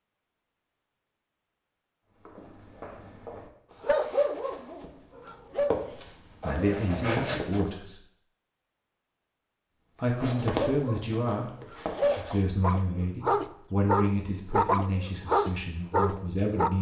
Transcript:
My little easy waters. I couldn't affirm that you are, observes my young lady, wondering at his pertinacious assertion of what was evidently